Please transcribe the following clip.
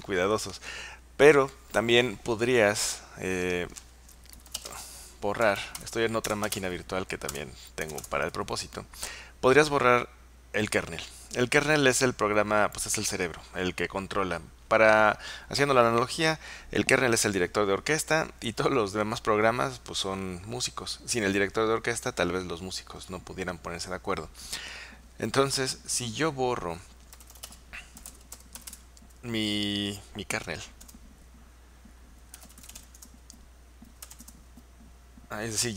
cuidadosos. Pero también podrías borrar, estoy en otra máquina virtual que también tengo para el propósito, podrías borrar el kernel. El kernel es el programa, pues es el cerebro, el que controla. Haciendo la analogía, el kernel es el director de orquesta y todos los demás programas pues son músicos. Sin el director de orquesta tal vez los músicos no pudieran ponerse de acuerdo. Entonces, si yo borro mi kernel, es decir,